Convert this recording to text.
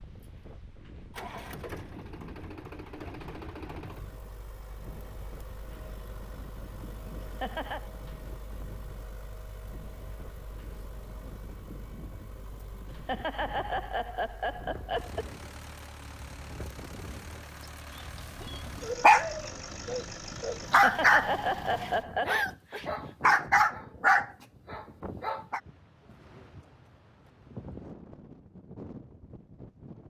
(no speech)